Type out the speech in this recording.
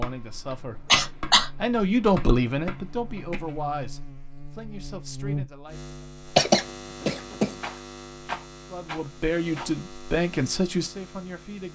wanting to suffer. I know you don't believe in it, but don't be overwise. Fling yourself straight into life. Blood will bear you to bank and set you safe on your feet again.